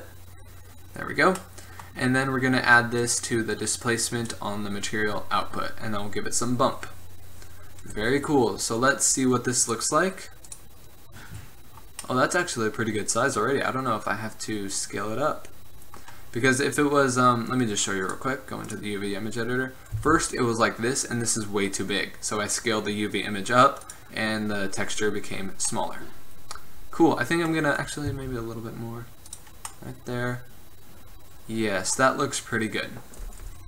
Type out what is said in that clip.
There we go. And then we're going to add this to the displacement on the material output, and then we'll give it some bump. Very cool. So let's see what this looks like. Oh, that's actually a pretty good size already. I don't know if I have to scale it up. Because if it was, let me just show you real quick, go into the UV image editor. First it was like this, and this is way too big. So I scaled the UV image up, and the texture became smaller. Cool, I think I'm gonna actually maybe a little bit more. Right there. Yes, that looks pretty good.